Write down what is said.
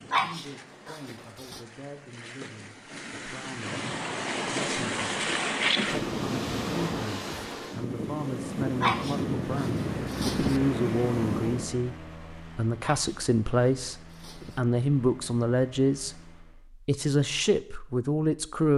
And the farm is smelling like muddled brown. The pews are worn and greasy, and the cassocks in place, and the hymn books on the ledges. It is a ship with all its crew